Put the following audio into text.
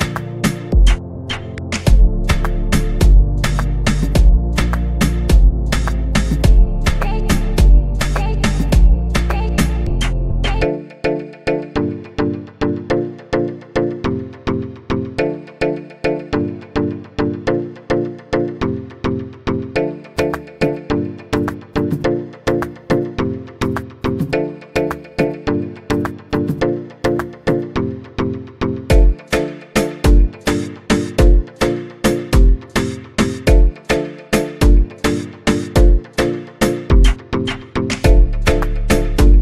(no speech)